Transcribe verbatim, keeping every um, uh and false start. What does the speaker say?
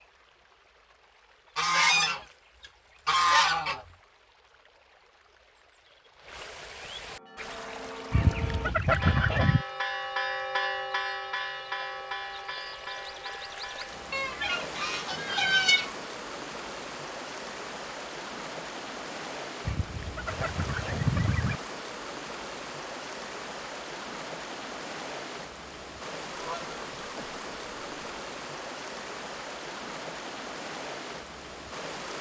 (no speech)